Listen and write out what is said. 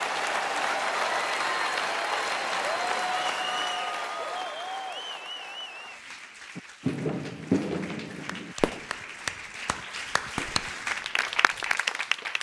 (no speech)